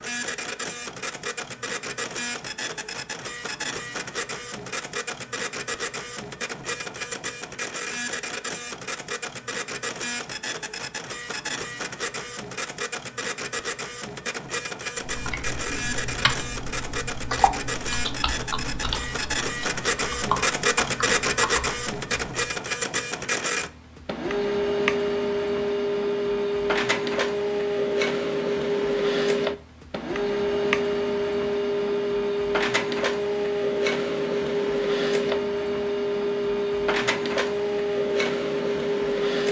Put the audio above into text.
(no speech)